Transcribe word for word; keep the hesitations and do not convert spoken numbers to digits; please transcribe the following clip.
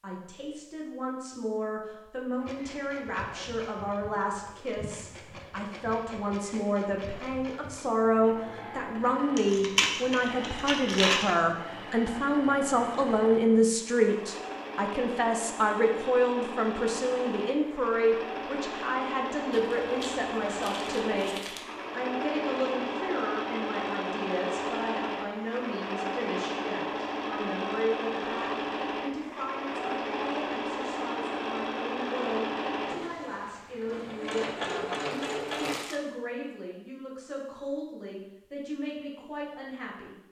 I tasted once more the momentary rapture of our last kiss. I felt once more the pang of sorrow that wrung me when I had parted with her and found myself alone in the street. I confess I recoiled from pursuing the inquiry which I had deliberately set myself to make. I am getting a little clearer in my ideas, but I have by no means finished yet. My memory went back in defiance of all exercise of my own will to my last interview with her. You speak so gravely, you look so coldly, that you make me quite unhappy.